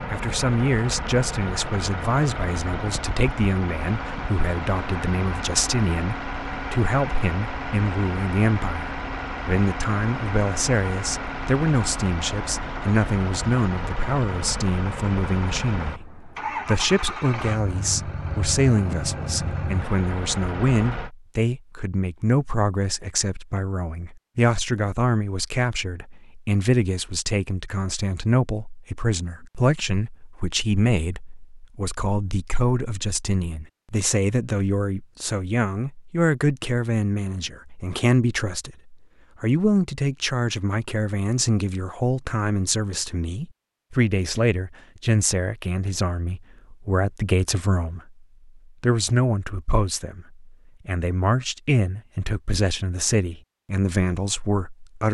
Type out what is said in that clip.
After some years, Justinus was advised by his nobles to take the young man, who had adopted the name of Justinian, to help him in ruling the empire. But in the time of Belisarius, there were no steamships, and nothing was known of the power of steam for moving machinery. The ships or galleys were sailing vessels, and when there was no wind, they could make no progress except by rowing. The Ostrogoth army was captured, and Vitiges was taken to Constantinople a prisoner. The collection which he made was called the Code of Justinian. They say that though you are so young, you are a good caravan manager and can be trusted. Are you willing to take charge of my caravans and give your whole time and service to me? 3 days later, Genseric and his army were at the gates of Rome. There was no one to oppose them, and they marched in and took possession of the city, and the Vandals were